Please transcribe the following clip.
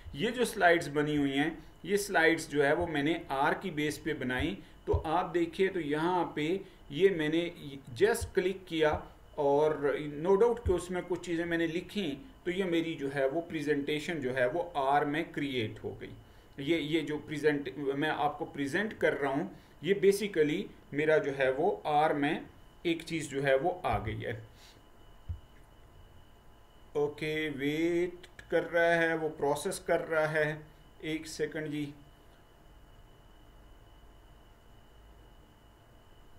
ये जो स्लाइड्स बनी हुई हैं, ये स्लाइड्स जो है वो मैंने आर की बेस पे बनाई। तो आप देखिए तो यहाँ पे ये मैंने जस्ट क्लिक किया और नो डाउट कि उसमें कुछ चीज़ें मैंने लिखी, तो ये मेरी जो है वो प्रेजेंटेशन जो है वो आर में क्रिएट हो गई। ये जो मैं आपको प्रेजेंट कर रहा हूँ, ये बेसिकली मेरा जो है वो आर में एक चीज़ जो है वो आ गई है। ओके, वेट कर रहा है, वो प्रोसेस कर रहा है, 1 सेकंड जी।